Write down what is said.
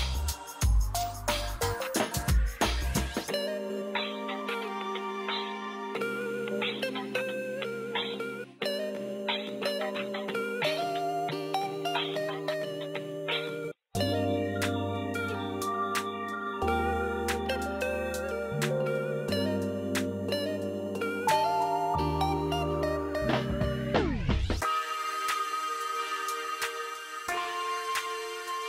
(no speech)